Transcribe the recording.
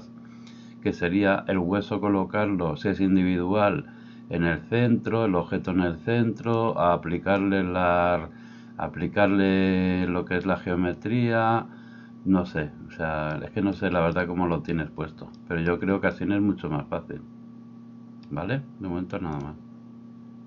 que sería el hueso colocarlo, si es individual, en el centro, el objeto en el centro, a aplicarle lo que es la geometría, no sé, o sea, es que no sé la verdad cómo lo tienes puesto, pero yo creo que así es mucho más fácil, ¿vale? De momento nada más.